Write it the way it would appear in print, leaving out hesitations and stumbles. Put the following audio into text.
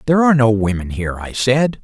"There are no women here," I said.